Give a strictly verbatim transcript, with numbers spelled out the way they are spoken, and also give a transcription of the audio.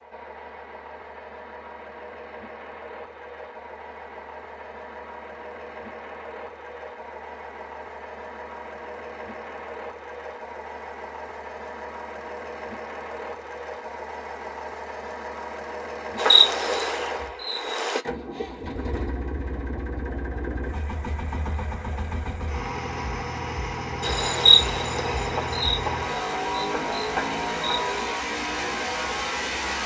(no speech)